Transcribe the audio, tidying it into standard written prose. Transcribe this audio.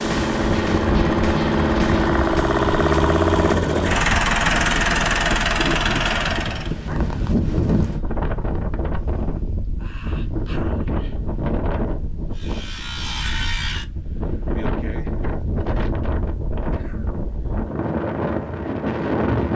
You okay?